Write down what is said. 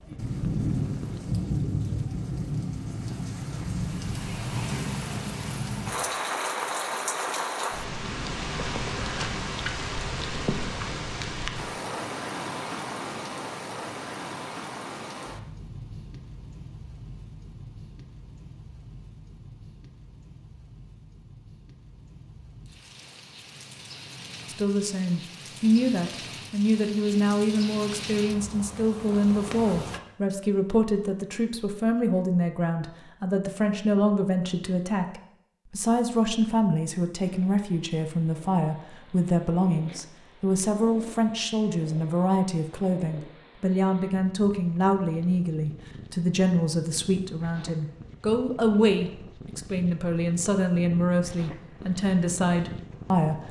Still the same. He knew that, and knew that he was now even more experienced and skillful than before. Revsky reported that the troops were firmly holding their ground, and that the French no longer ventured to attack. Besides Russian families who had taken refuge here from the fire with their belongings, there were several French soldiers in a variety of clothing. Belliard began talking loudly and eagerly to the generals of the suite around him. "Go away!" exclaimed Napoleon suddenly and morosely, and turned aside. Fire